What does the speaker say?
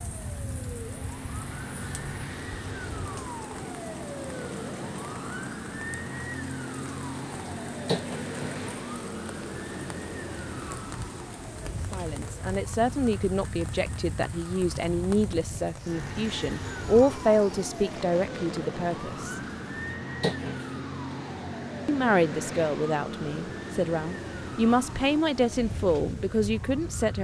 And it certainly could not be objected that he used any needless circumlocution or failed to speak directly to the purpose. "You married this girl without me," said Ralph. "You must pay my debt in full, because you couldn't set her